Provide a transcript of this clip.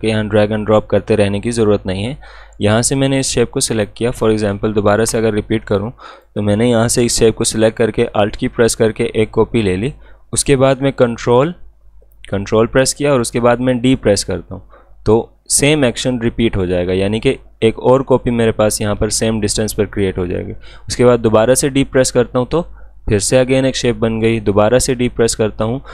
कि यहाँ drag and drop करते रहने की ज़रूरत नहीं है। यहाँ से मैंने इस शेप को सिलेक्ट किया। फॉर एग्जांपल दोबारा से अगर रिपीट करूँ तो मैंने यहाँ से इस शेप को सिलेक्ट करके अल्ट की प्रेस करके एक कॉपी ले ली। उसके बाद मैं कंट्रोल प्रेस किया और उसके बाद मैं डी प्रेस करता हूँ तो सेम एक्शन रिपीट हो जाएगा, यानी कि एक और कॉपी मेरे पास यहाँ पर सेम डिस्टेंस पर क्रिएट हो जाएगी। उसके बाद दोबारा से डी प्रेस करता हूँ तो फिर से अगेन एक शेप बन गई। दोबारा से डी प्रेस करता हूँ